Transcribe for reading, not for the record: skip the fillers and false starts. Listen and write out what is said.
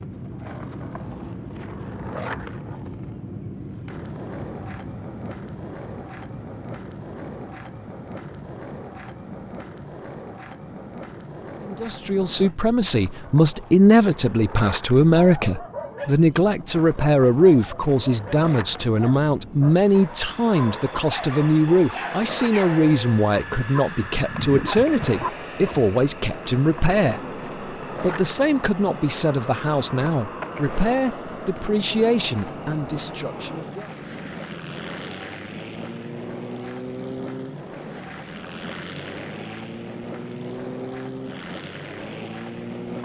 Industrial supremacy must inevitably pass to America. The neglect to repair a roof causes damage to an amount many times the cost of a new roof. I see no reason why it could not be kept to eternity, if always kept in repair. But the same could not be said of the house now. Repair, depreciation and destruction of wealth.